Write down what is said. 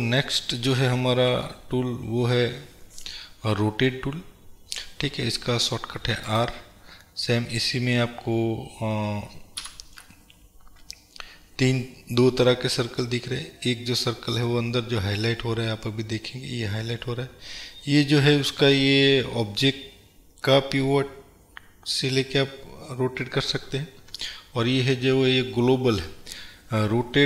Next जो है हमारा टूल वो है रोटेट टूल। ठीक है, इसका शॉर्टकट है R। सेम इसी में आपको 2 तरह के सर्कल दिख रहे हैं। एक जो सर्कल है वो अंदर जो हाईलाइट हो रहा है, आप अभी देखेंगे ये हाईलाइट हो रहा है, ये जो है उसका ये ऑब्जेक्ट का पिवट से लेके आप रोटेट कर सकते हैं। और ये है जो ये ग्लोबल है रोटेट